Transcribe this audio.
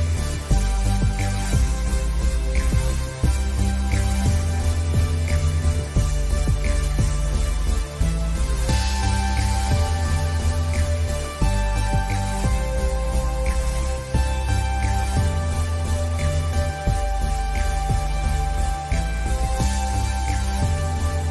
(no speech)